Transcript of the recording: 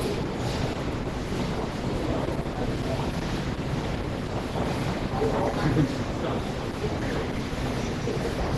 (no speech)